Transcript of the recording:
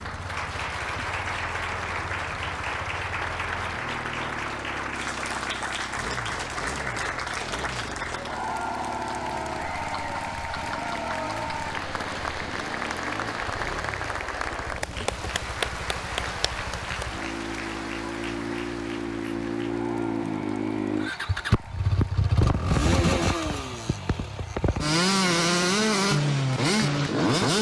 (no speech)